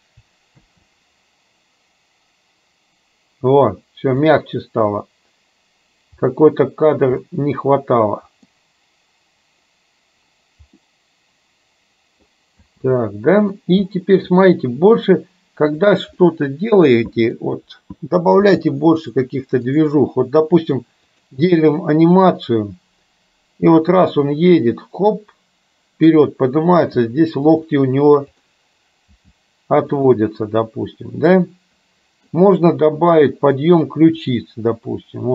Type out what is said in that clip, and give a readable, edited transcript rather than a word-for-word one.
Вот, все мягче стало. Какой-то кадр не хватало. Так, да. И теперь смотрите, больше, когда что-то делаете, вот, добавляйте больше каких-то движух. Вот, допустим, делим анимацию. И вот раз он едет, хоп, вперед поднимается, здесь локти у него отводятся, допустим, да. Можно добавить подъем ключиц, допустим.